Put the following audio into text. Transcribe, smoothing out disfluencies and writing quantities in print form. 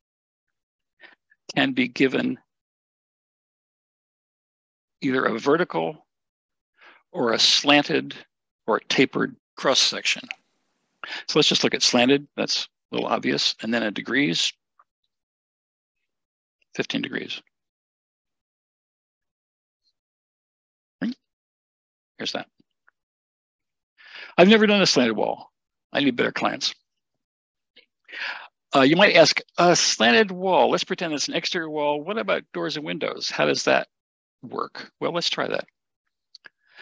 can be given either a vertical or a slanted or tapered cross section. So let's just look at slanted. That's a little obvious. And then at degrees, 15 degrees. Here's that. I've never done a slanted wall. I need better clients. You might ask, a slanted wall, let's pretend it's an exterior wall. What about doors and windows? How does that work? Well, let's try that.